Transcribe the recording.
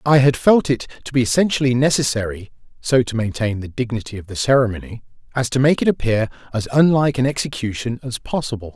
I had felt it to be essentially necessary, so to maintain the dignity of the ceremony, as to make it appear as unlike an execution as possible.